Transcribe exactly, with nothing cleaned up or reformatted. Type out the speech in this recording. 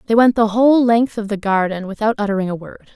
They went the whole length of the garden without uttering a word.